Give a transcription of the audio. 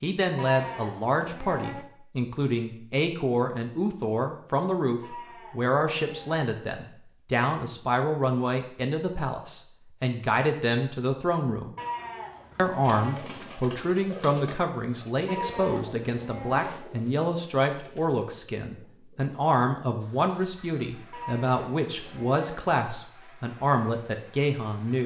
He then led a large party, including Akor and Uthor, from the roof, where our ships landed them, down a spiral runway into the palace, and guided them to the throne room. Their arm, protruding from the coverings, lay exposed against a black and yellow-striped Orluk skin, an arm of wondrous beauty, about which was clasped an armlet that Gahan knew.